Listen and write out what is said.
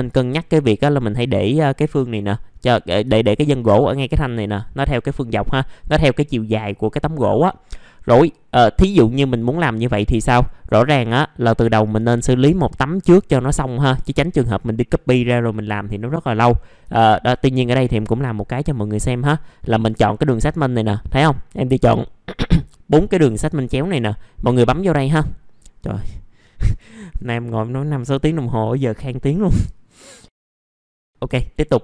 Mình cân nhắc cái việc là mình hãy để cái phương này nè, để cái thân gỗ ở ngay cái thanh này nè, nó theo cái phương dọc ha, nó theo cái chiều dài của cái tấm gỗ á. Rồi thí dụ như mình muốn làm như vậy thì sao? Rõ ràng á là từ đầu mình nên xử lý một tấm trước cho nó xong ha, chứ tránh trường hợp mình đi copy ra rồi mình làm thì nó rất là lâu. Tuy nhiên ở đây thì em cũng làm một cái cho mọi người xem ha, là mình chọn cái đường segment này nè, thấy không? Em đi chọn 4 cái đường segment chéo này nè, mọi người bấm vô đây ha. Trời, nay em ngồi nói 5-6 tiếng đồng hồ, giờ khang tiếng luôn. Ok, tiếp tục.